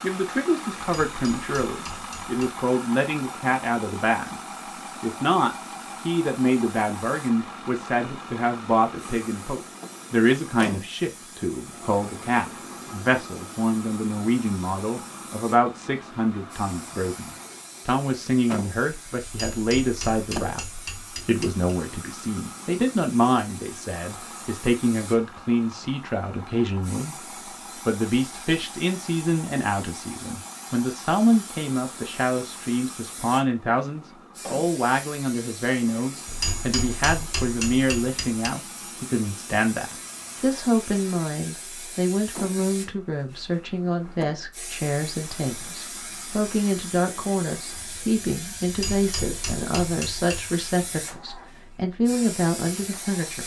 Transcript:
If the trick was discovered prematurely, it was called letting the cat out of the bag. If not, he that made the bad bargain was said to have bought a pig in poke. There is a kind of ship, too, called the cat, a vessel formed on the Norwegian model of about 600 tons burden. Tom was singing on the hearth, but he had laid aside the raft. It was nowhere to be seen. They did not mind, they said, his taking a good clean sea trout occasionally, but the beast fished in season and out of season. When the salmon came up the shallow streams to spawn in thousands, all waggling under his very nose, and to be had for the mere lifting out, he couldn't stand that. This hope in mind, they went from room to room, searching on desks, chairs, and tables, poking into dark corners, peeping into vases and other such receptacles, and feeling about under the furniture